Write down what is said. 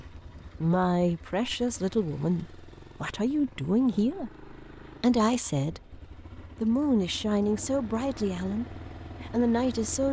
"My precious little woman, what are you doing here?" And I said, "The moon is shining so brightly, Alan, and the night is so